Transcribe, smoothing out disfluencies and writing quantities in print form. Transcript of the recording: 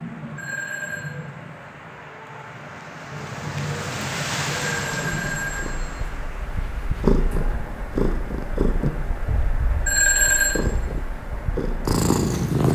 (no speech)